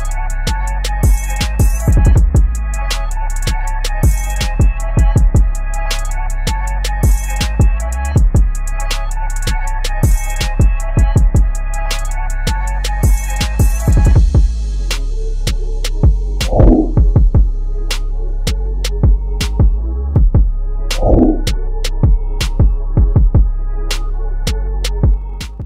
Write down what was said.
(no speech)